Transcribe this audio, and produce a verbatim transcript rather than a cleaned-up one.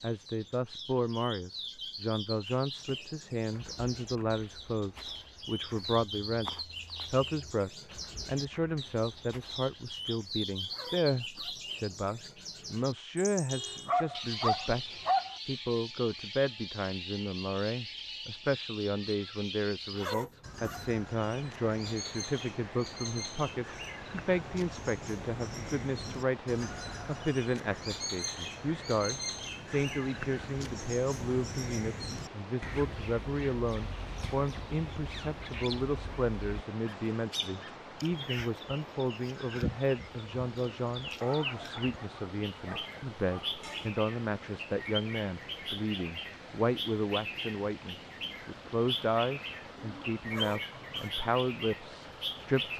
As they thus bore Marius, Jean Valjean slipped his hands under the latter's clothes, which were broadly rent, felt his breast, and assured himself that his heart was still beating. "There," said Basque, "Monsieur has just been brought back." People go to bed betimes in the Marais, especially on days when there is a revolt. At the same time, drawing his certificate book from his pocket, he begged the inspector to have the goodness to write him a bit of an attestation. Two stars, daintily piercing the pale blue of the zenith, invisible to reverie alone, formed imperceptible little splendors amid the immensity. Evening was unfolding over the head of Jean Valjean all the sweetness of the infinite. On the bed, and on the mattress, that young man, bleeding, white with a waxen whiteness, with closed eyes and gaping mouth and pallid lips, stripped